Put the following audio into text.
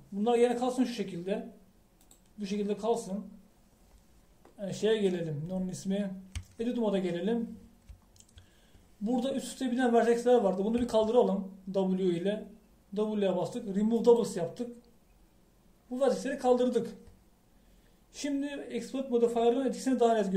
Bunlar yine kalsın şu şekilde. Bu şekilde kalsın. Şeye gelelim. Ne onun ismi? Edit moda gelelim. Burada üst üste binen vertexler vardı. Bunu bir kaldıralım. W ile. W'ye bastık. Remove doubles yaptık. Bu vertexleri kaldırdık. Şimdi exploit modifier'ın etkisini daha net